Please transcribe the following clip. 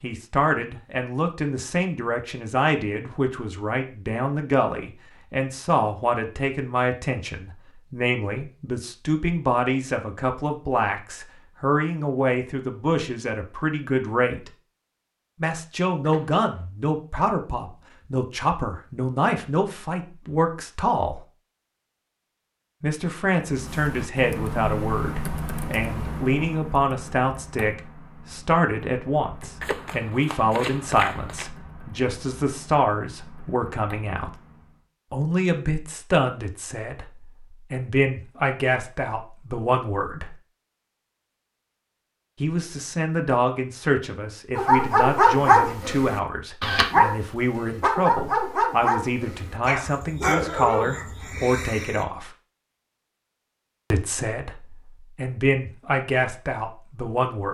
He started and looked in the same direction as I did, which was right down the gully, and saw what had taken my attention, namely, the stooping bodies of a couple of blacks hurrying away through the bushes at a pretty good rate. "Mass Joe no gun, no powder pop, no chopper, no knife, no fight works tall." Mr. Francis turned his head without a word, and, leaning upon a stout stick, started at once, and we followed in silence, just as the stars were coming out. "Only a bit stunned," it said, and then I gasped out the one word. He was to send the dog in search of us if we did not join him in 2 hours, and if we were in trouble, I was either to tie something to his collar or take it off. It said, and then I gasped out the one word.